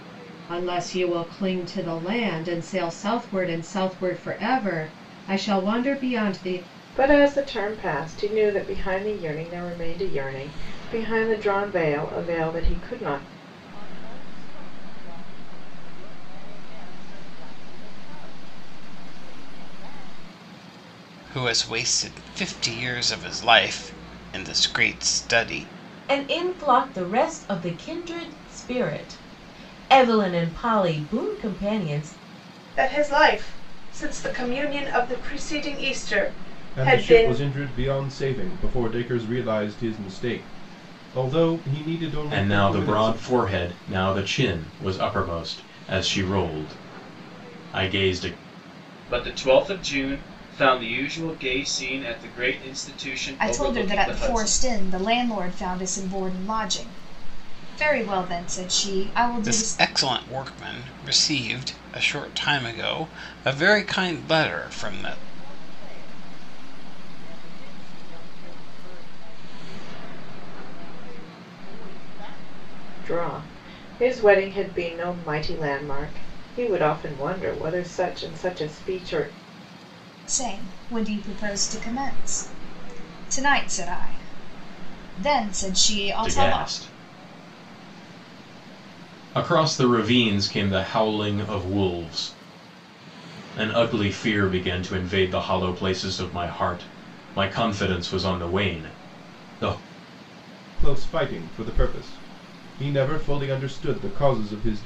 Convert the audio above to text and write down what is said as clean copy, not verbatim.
Unless ye will cling to the land, and sail southward and southward forever, I shall wander beyond the... But as the term passed, he knew that behind the yearning there remained a yearning, behind the drawn veil, a veil that he could not... Who has wasted 50 years of his life in this great study. And in flocked the rest of the kindred spirit, Evelyn and Polly, boon companions, that his life, since the communion of the preceding Easter, and had the ship was injured beyond saving before Dacres realized his mistake, although he needed only... And now the broad forehead, now the chin, was uppermost as she rolled. I gazed at... But the 12th of June found the usual gay scene at the great institution. I told her that at the Forest Inn the landlord found us in board and lodging. Very well then, said she, I will do this. Excellent workman received, a short time ago, a very kind letter from the... Draw. His wedding had been no mighty landmark. He would often wonder whether such and such a speech or... Same. When do you propose to commence? Tonight, said I. Then, said she, I'll tell off. Across the ravines came the howling of wolves. An ugly fear began to invade the hollow places of my heart. My confidence was on the wane. Close fighting for the purpose. He never fully understood the causes of his